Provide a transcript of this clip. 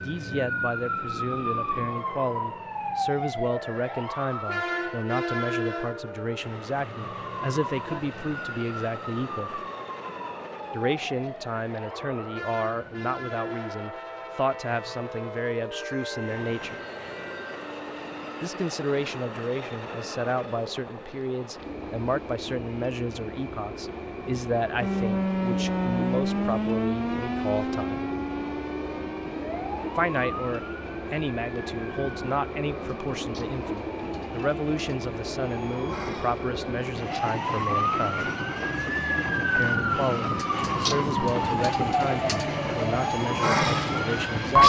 These yet, by their presumed and apparent equality, serve as well to reckon time by, though not to measure the parts of duration exactly, as if they could be proved to be exactly equal. Duration, time, and eternity are, not without reason, thought to have something very abstruse in their nature. This consideration of duration, as set out by certain periods and marked by certain measures or epochs, is that, I think, which most properly we call time. Finite or any magnitude holds not any proportion to infinite. The revolutions of the sun and moon, the properest measures of time for mankind. Apparent equality serve as well to reckon time by, though not to measure the parts of duration exactly.